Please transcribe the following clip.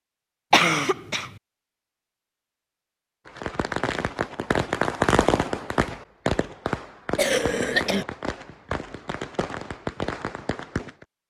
(no speech)